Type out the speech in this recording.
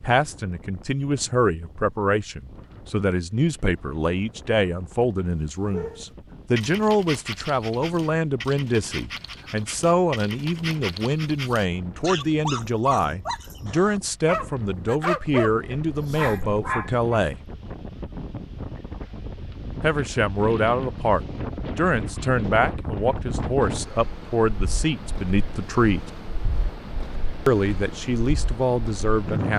passed in a continuous hurry of preparation, so that his newspaper lay each day unfolded in his rooms. The general was to travel overland to Brindisi, and so on an evening of wind and rain toward the end of July, Durrance stepped from the Dover pier into the mail boat for Calais. Feversham rode out of the park. Durrance turned back and walked his horse up toward the seats beneath the trees. Surely that she least of all deserved unhappiness.